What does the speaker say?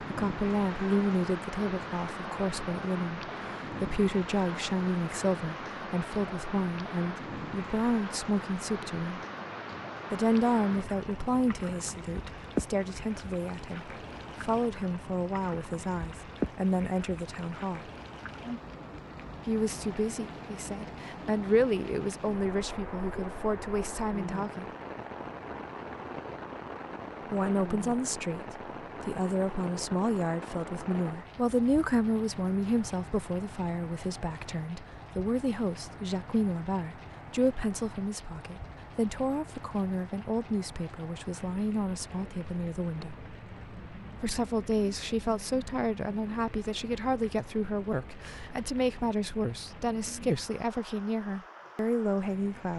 A copper lamp illuminated the tablecloth of coarse white linen, the pewter jug shining like silver and filled with wine, and the brown smoking soup tureen. The gendarme, without replying to his salute, stared attentively at him, followed him for a while with his eyes, and then entered the town hall. He was too busy, he said, and really it was only rich people who could afford to waste time in talking. One opens on the street, the other upon a small yard filled with manure. While the newcomer was warming himself before the fire with his back turned, the worthy host, Jacqueline Labarre, drew a pencil from his pocket, then tore off the corner of an old newspaper which was lying on a small table near the window. For several days she felt so tired and unhappy that she could hardly get through her work, and to make matters worse, Dennis scarcely ever came near her. Very low-hanging cloud